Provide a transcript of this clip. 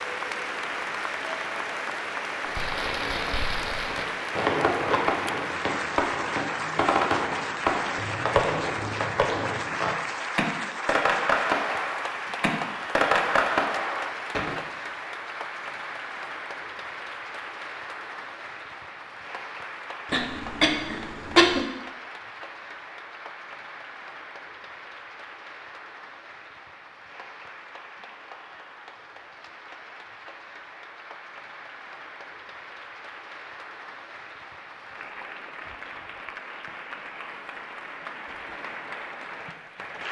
(no speech)